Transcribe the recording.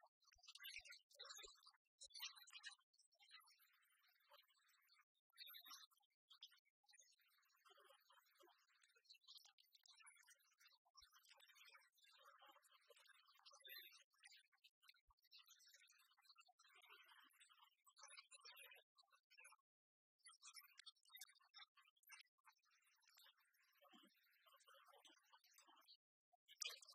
(no speech)